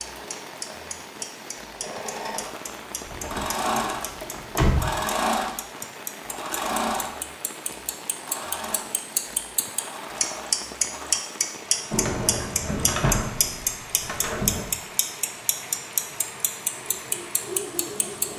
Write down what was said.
(no speech)